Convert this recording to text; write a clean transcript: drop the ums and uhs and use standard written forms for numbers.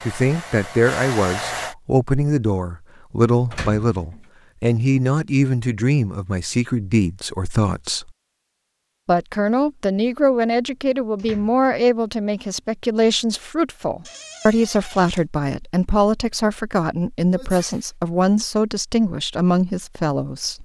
To think that there I was, opening the door, little by little, and he not even to dream of my secret deeds or thoughts. But, Colonel, the Negro when educated will be more able to make his speculations fruitful. Parties are flattered by it, and politics are forgotten in the presence of one so distinguished among his fellows.